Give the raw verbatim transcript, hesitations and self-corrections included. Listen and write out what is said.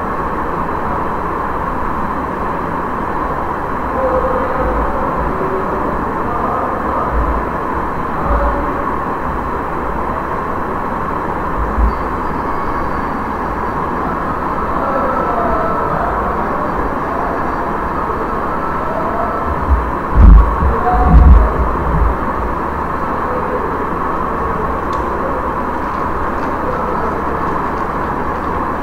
(no speech)